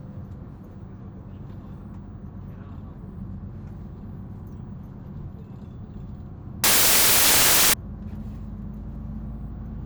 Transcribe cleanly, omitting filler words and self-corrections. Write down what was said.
(no speech)